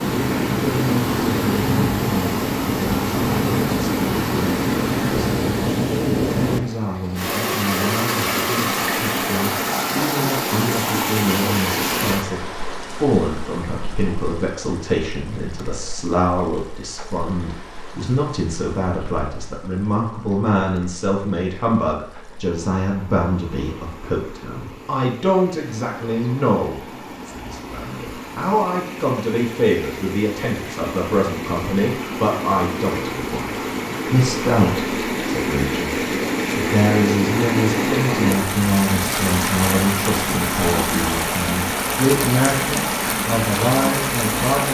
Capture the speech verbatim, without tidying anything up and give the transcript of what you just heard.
Fallen from her pinnacle of exaltation into the slough of despond, was not in so bad a plight as that remarkable man and self-made humbug, Josiah Bounderby of Coketown. I don't exactly know, said Mister Bounderby, how I come to be favoured with the attendance of the present company, but I don't know. Misdoubt, said Rachel, that there is as many as twenty Americans now in trust in power. Great America, like a lion and a